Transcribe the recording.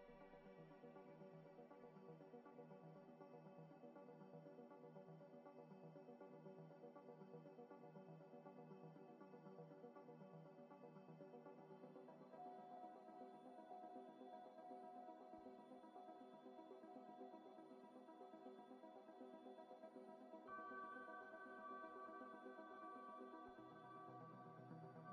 (no speech)